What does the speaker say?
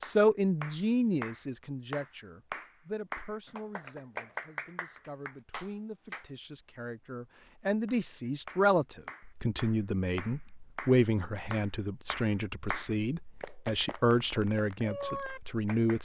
So ingenious is conjecture that a personal resemblance has been discovered between the fictitious character and the deceased relative, continued the maiden, waving her hand to the stranger to proceed, as she urged her Narragansett to renew its